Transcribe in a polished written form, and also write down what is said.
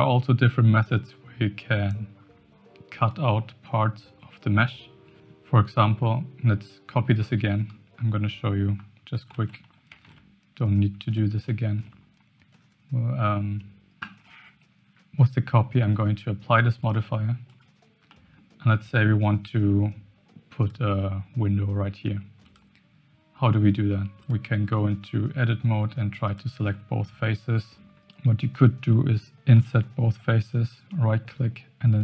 There are also different methods where you can cut out parts of the mesh. For example, let's copy this again. I'm going to show you just quick. Don't need to do this again. With the copy, I'm going to apply this modifier. And let's say we want to put a window right here. How do we do that? We can go into edit mode and try to select both faces. What you could do is insert both faces, right click, and then